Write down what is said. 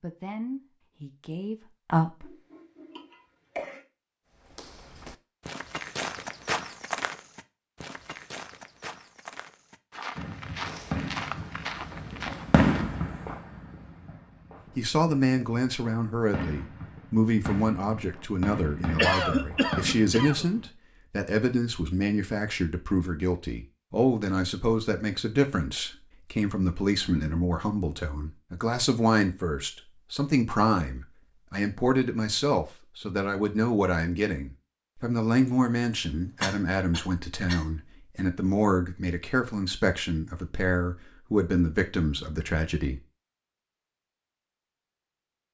But then he gave up. He saw the man glance around hurriedly, moving from one object to another in the library. If she is innocent, that evidence was manufactured to prove her guilty. "Oh, then I suppose that makes a difference," came from the policeman in a more humble tone. "A glass of wine first. Something prime. I imported it myself, so that I would know what I am getting." From the Langmore mansion, Adam Adams went to town, and at the morgue made a careful inspection of the pair who had been the victims of the tragedy.